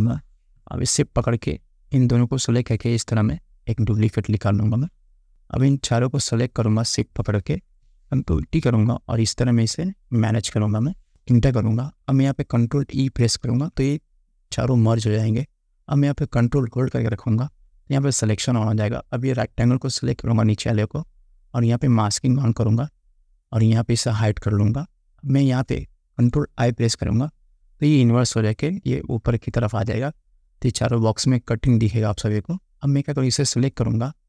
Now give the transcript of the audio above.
मैं अब इससे पकड़ के इन दोनों को सेलेक्ट करके इस तरह मैं एक डुप्लीकेट निकाल लूँगा। मैं अब इन चारों को सेलेक्ट करूँगा, शिफ्ट पकड़ के कंट्रोल टी करूँगा और इस तरह मैं इसे मैनेज करूँगा, मैं इंटर करूँगा। अब मैं यहाँ पे कंट्रोल ई प्रेस करूँगा तो ये चारों मर्ज हो जाएंगे। अब मैं यहाँ पे कंट्रोल होल्ड करके रखूँगा, यहाँ पे सिलेक्शन ऑन हो जाएगा। अब ये रेक्टेंगल को सिलेक्ट करूँगा नीचे वाले को और यहाँ पे मास्किंग ऑन करूँगा और यहाँ पे इसे हाइड कर लूँगा। मैं यहाँ पे कंट्रोल आई प्रेस करूँगा तो ये इन्वर्स हो जाके ये ऊपर की तरफ आ जाएगा। तो ये चारों बॉक्स में कटिंग दिखेगा आप सभी को। अब मैं क्या करूँ, इसे सिलेक्ट करूँगा